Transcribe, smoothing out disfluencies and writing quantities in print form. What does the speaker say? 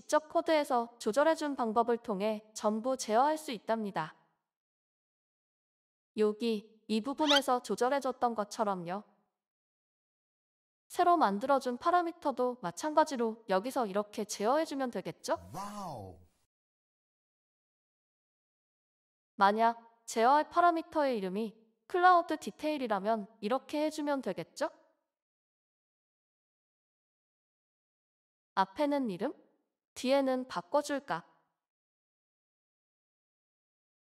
직접 코드에서 조절해준 방법을 통해 전부 제어할 수 있답니다. 여기 이 부분에서 조절해줬던 것처럼요. 새로 만들어준 파라미터도 마찬가지로 여기서 이렇게 제어해주면 되겠죠? 만약 제어할 파라미터의 이름이 클라우드 디테일이라면 이렇게 해주면 되겠죠? 앞에는 이름, 뒤에는 바꿔줄까?